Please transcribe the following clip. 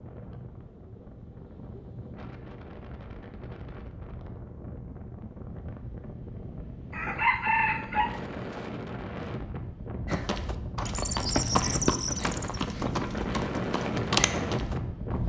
(no speech)